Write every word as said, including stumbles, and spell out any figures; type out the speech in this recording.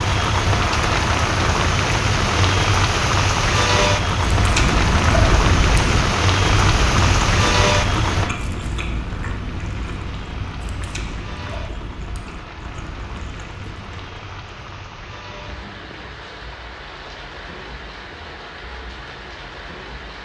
(no speech)